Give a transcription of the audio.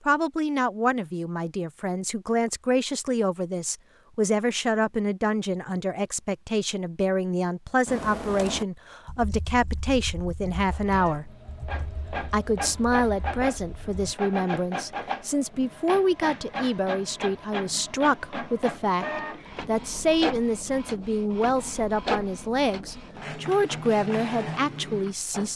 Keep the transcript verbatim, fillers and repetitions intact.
Probably not one of you, my dear friends, who glanced graciously over this, was ever shut up in a dungeon under expectation of bearing the unpleasant operation of decapitation within half an hour. I could smile at present for this remembrance, since before we got to Ebury Street I was struck with the fact that, save in the sense of being well set up on his legs, George Grosvenor had actually ceased